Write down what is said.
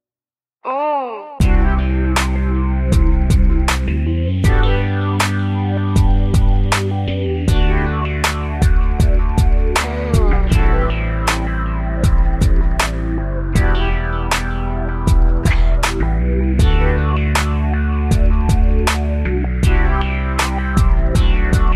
Oh.